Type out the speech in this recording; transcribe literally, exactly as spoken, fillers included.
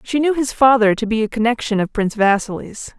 She knew his father to be a connection of Prince Vasily's.